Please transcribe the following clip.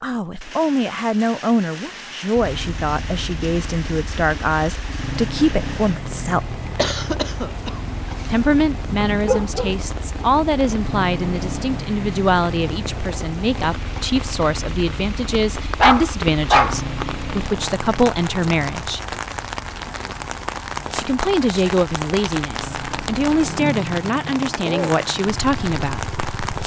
Oh, if only it had no owner, what joy, she thought as she gazed into its dark eyes, to keep it for myself. Temperament, mannerisms, tastes, all that is implied in the distinct individuality of each person make up the chief source of the advantages and disadvantages with which the couple enter marriage. She complained to Jago of his laziness, and he only stared at her, not understanding what she was talking about.